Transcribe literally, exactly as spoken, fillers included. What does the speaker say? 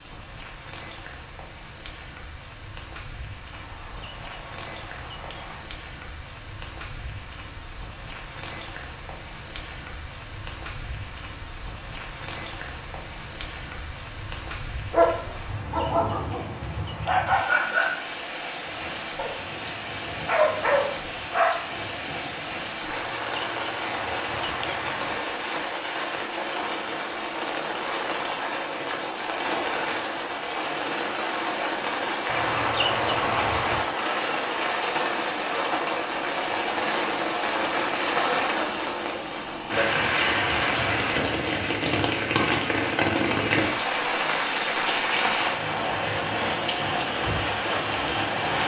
(no speech)